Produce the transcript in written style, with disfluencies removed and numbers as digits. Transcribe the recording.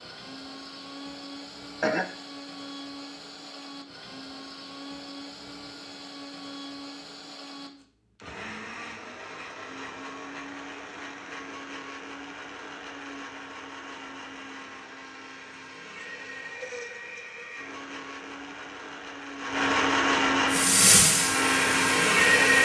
(no speech)